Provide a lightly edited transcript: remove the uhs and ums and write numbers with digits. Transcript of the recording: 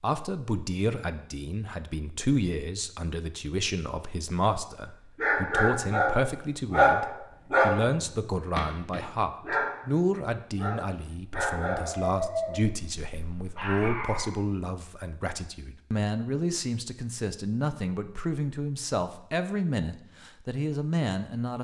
After Budīr ad-Dīn had been 2 years under the tuition of his master, who taught him perfectly to read, he learnt the Quran by heart. Nur ad-Din Ali performed his last duty to him with all possible love and gratitude. Man really seems to consist in nothing but proving to himself every minute that he is a man and not a